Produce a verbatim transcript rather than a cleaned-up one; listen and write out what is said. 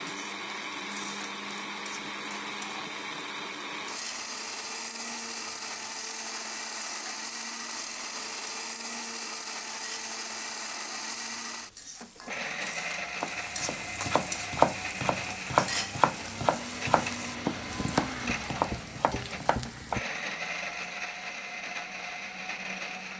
(no speech)